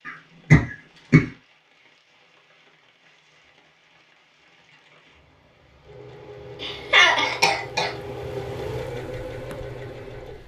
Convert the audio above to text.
(no speech)